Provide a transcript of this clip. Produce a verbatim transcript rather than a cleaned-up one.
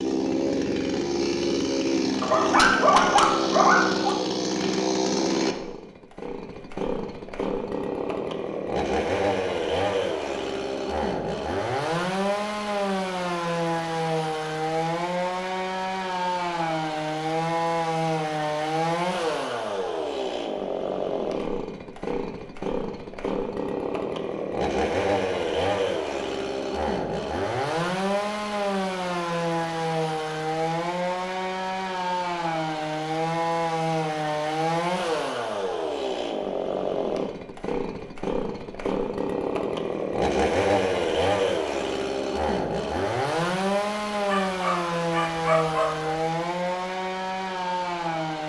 (no speech)